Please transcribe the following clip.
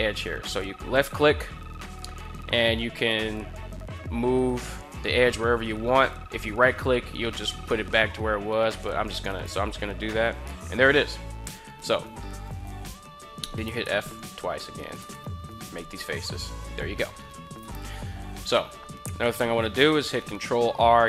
edge here. So you can left click and you can move the edge wherever you want. If you right click, you'll just put it back to where it was, but I'm just gonna do that, and there it is. So then you hit F twice again, make these faces. There you go. So another thing I want to do is hit Control R